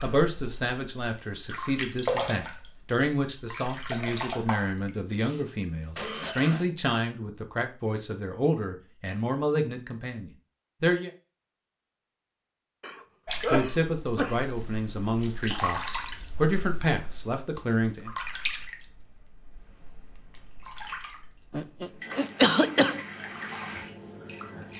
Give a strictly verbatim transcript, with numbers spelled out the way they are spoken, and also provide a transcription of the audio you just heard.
A burst of savage laughter succeeded this attack, during which the soft and musical merriment of the younger females strangely chimed with the cracked voice of their older and more malignant companion. There you To exhibit those bright openings among the treetops, where different paths left the clearing to enter.